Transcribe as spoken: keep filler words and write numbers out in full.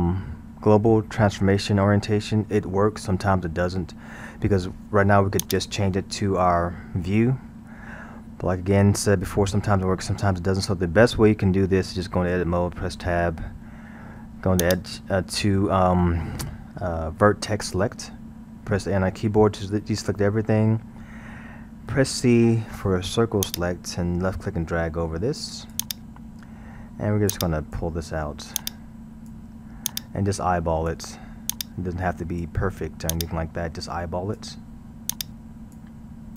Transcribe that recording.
global transformation orientation, it works, sometimes it doesn't, because right now we could just change it to our view. But like again said before, sometimes it works, sometimes it doesn't. So the best way you can do this is just go into edit mode, press tab, go into edit uh, to um, uh, vertex select, press A on our keyboard to deselect everything, press C for a circle select, and left click and drag over this, and we're just going to pull this out and just eyeball it. It doesn't have to be perfect or anything like that, just eyeball it.